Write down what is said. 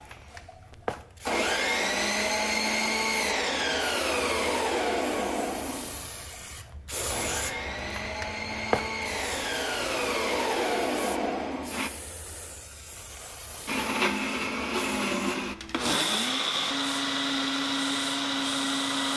(no speech)